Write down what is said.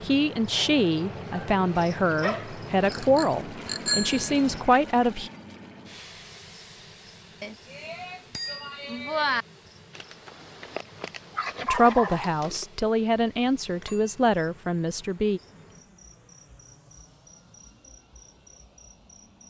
He and she, I found by her, had a quarrel, and she seems quite out of... trouble the house till he had an answer to his letter from Mr. B.